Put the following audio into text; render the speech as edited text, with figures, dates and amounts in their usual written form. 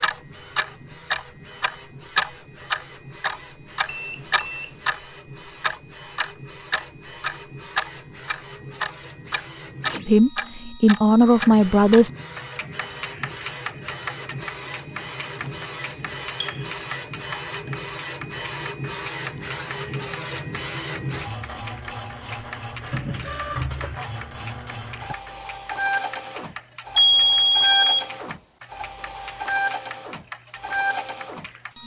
Him in honor of my brother's